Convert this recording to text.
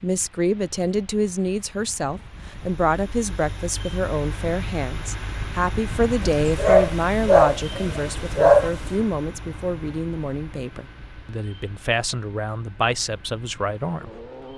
Miss Greeb attended to his needs herself and brought up his breakfast with her own fair hands. Happy for the day, afraid Meyer Lodger conversed with her for a few moments before reading the morning paper. That had been fastened around the biceps of his right arm.